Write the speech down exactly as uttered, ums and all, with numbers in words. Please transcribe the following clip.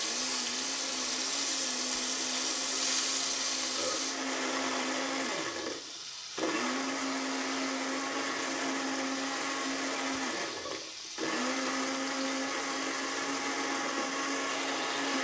(no speech)